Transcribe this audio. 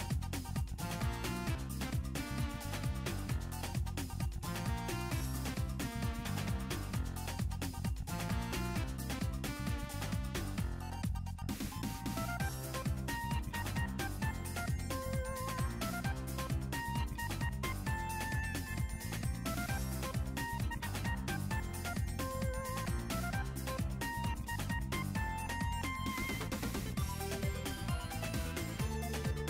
(no speech)